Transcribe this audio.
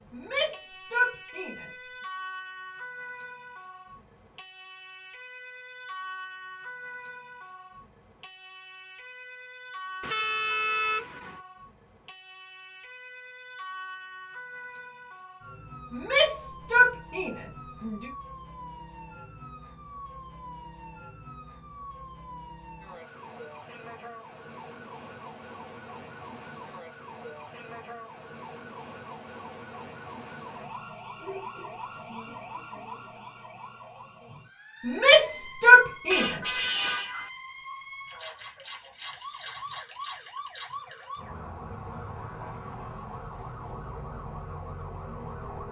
Mr. Penis. Mr. Penis. Mr. Penis.